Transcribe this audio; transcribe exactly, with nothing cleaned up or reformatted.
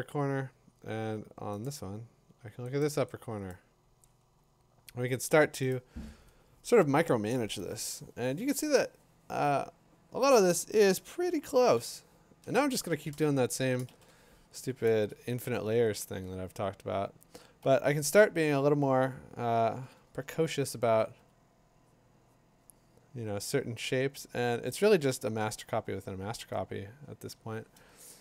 corner, and on this one, I can look at this upper corner. We can start to sort of micromanage this, and you can see that uh, a lot of this is pretty close. And now I'm just going to keep doing that same stupid infinite layers thing that I've talked about. But I can start being a little more uh, precocious about, you know, certain shapes, and it's really just a master copy within a master copy at this point.